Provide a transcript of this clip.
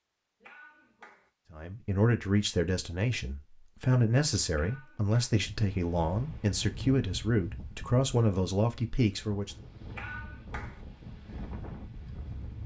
in order to reach their destination, found it necessary, unless they should take a long and circuitous route, to cross one of those lofty peaks for which